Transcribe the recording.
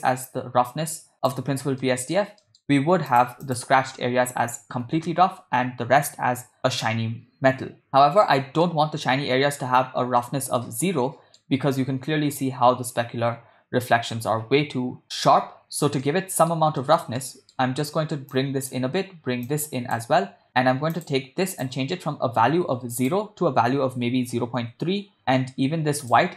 as the roughness of the principal BSDF, we would have the scratched areas as completely rough and the rest as a shiny metal. However, I don't want the shiny areas to have a roughness of 0 because you can clearly see how the specular reflections are way too sharp. So to give it some amount of roughness, I'm just going to bring this in a bit, bring this in as well. And I'm going to take this and change it from a value of 0 to a value of maybe 0.3. And even this white,